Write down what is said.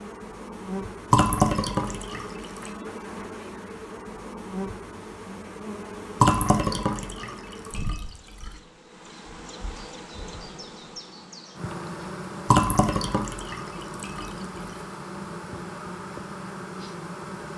(no speech)